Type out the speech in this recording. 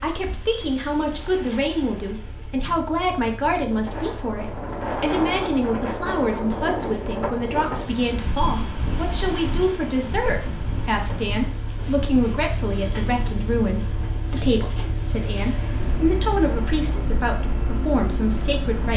I kept thinking how much good the rain will do, and how glad my garden must be for it, and imagining what the flowers and buds would think when the drops began to fall. "What shall we do for dessert?" asked Anne, looking regretfully at the wreck and ruin. "The table," said Anne, in the tone of a priestess about to perform some sacred rite.